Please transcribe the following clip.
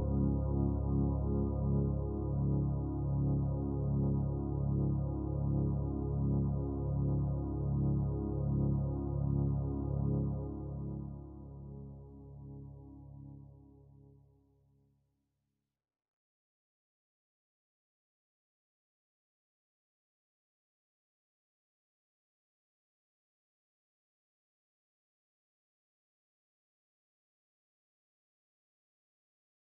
(no speech)